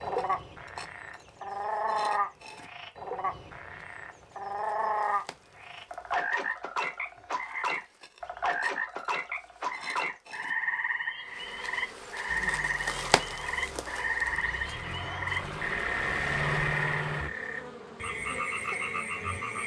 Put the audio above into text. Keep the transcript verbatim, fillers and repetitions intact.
(no speech)